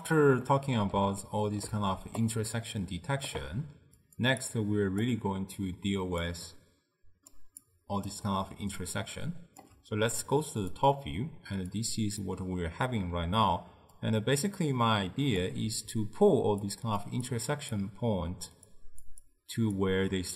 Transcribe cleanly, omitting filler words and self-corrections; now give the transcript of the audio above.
After talking about all this kind of intersection detection, next we're really going to deal with all this kind of intersection. So let's go to the top view, and this is what we're having right now. And basically my idea is to pull all these kind of intersection point to where they